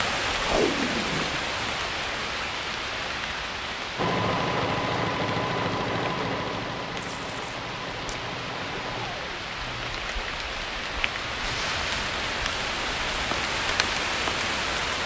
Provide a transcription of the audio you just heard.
(no speech)